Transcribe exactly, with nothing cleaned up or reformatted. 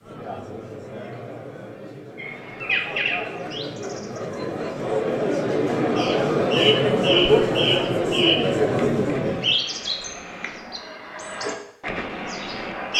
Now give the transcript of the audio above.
(no speech)